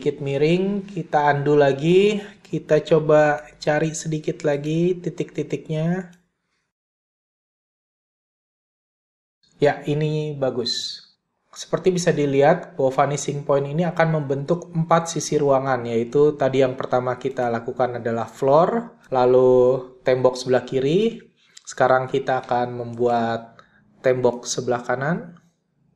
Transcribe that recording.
sedikit miring, kita undo lagi, kita coba cari sedikit lagi titik-titiknya. Ya, ini bagus. Seperti bisa dilihat bahwa vanishing point ini akan membentuk 4 sisi ruangan, yaitu tadi yang pertama kita lakukan adalah floor, lalu tembok sebelah kiri. Sekarang kita akan membuat tembok sebelah kanan.